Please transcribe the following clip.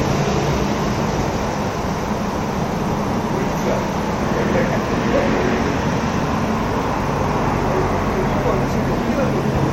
(no speech)